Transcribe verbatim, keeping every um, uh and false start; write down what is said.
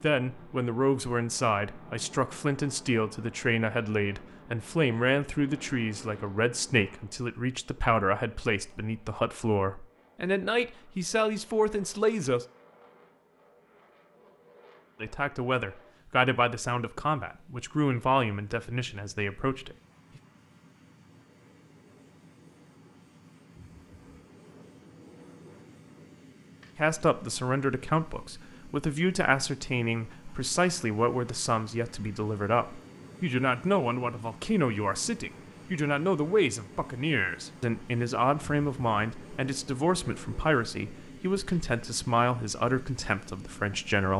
Then, when the rogues were inside, I struck flint and steel to the train I had laid, and flame ran through the trees like a red snake until it reached the powder I had placed beneath the hut floor. And at night he sallies forth and slays us. They tacked to weather, guided by the sound of combat, which grew in volume and definition as they approached it. Cast up the surrendered account books, with a view to ascertaining precisely what were the sums yet to be delivered up. You do not know on what volcano you are sitting. You do not know the ways of buccaneers. And in his odd frame of mind, and its divorcement from piracy, he was content to smile his utter contempt of the French general.